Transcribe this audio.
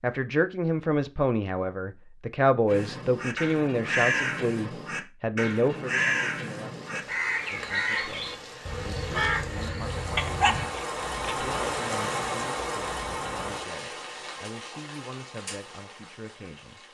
After jerking him from his pony, however, the cowboys, though continuing their shouts of glee, had made no further effort to molest I will see you on the subject on a future occasion.